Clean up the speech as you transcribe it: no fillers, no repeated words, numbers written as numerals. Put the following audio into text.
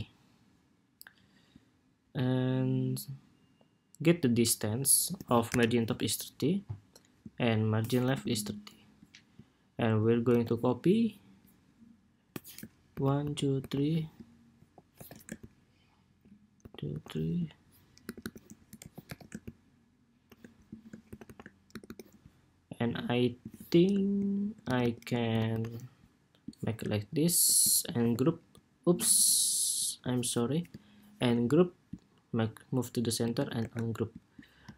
and get the distance of margin top is 30 and margin left is 30, and we're going to copy 1 2 3 2 3 and I think I can make it like this and group, oops, I'm sorry, and group, move to the center and ungroup.